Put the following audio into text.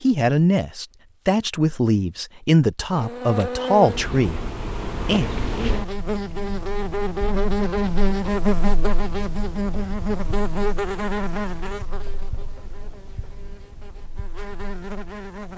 He had a nest thatched with leaves in the top of a tall tree.